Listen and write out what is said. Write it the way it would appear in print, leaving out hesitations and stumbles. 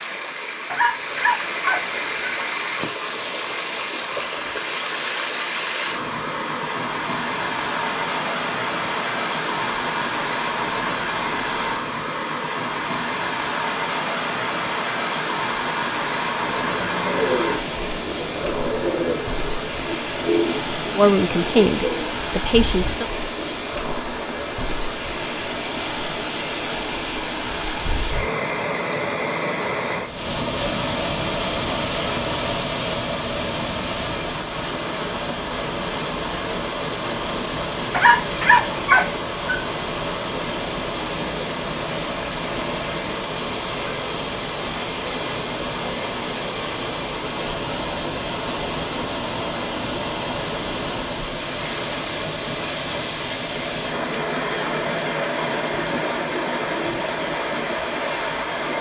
War room contained. The patient's soul.